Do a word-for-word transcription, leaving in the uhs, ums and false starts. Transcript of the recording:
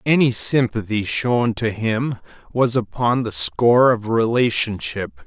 Any sympathy shown to him was upon the score of relationship.